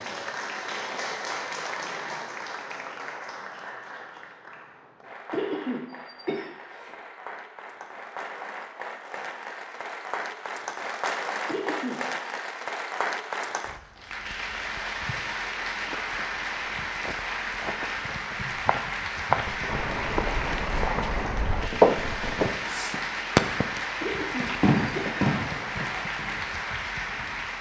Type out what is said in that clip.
(no speech)